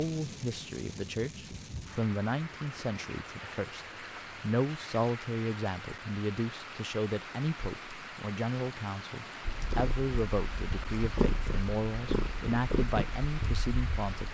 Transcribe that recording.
whole history of the Church, from the 19th century to the first, no solitary example can be adduced to show that any pope or general council ever revoked a decree of faith or morals enacted by any preceding pontiff